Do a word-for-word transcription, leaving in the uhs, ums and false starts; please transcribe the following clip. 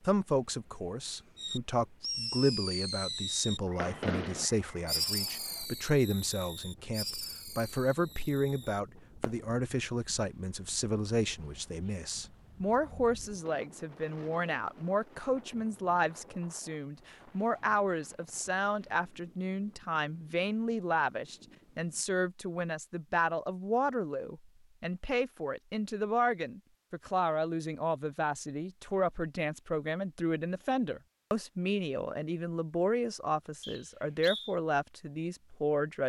Some folks, of course, who talk glibly about the simple life when it is safely out of reach, betray themselves in camp by forever peering about for the artificial excitements of civilization which they miss. More horses' legs have been worn out, more coachmen's lives consumed, more hours of sound afternoon time vainly lavished, and served to win us the Battle of Waterloo, and pay for it into the bargain. For Clara, losing all vivacity, tore up her dance program and threw it in the fender. Most menial and even laborious offices are therefore left to these poor drudges.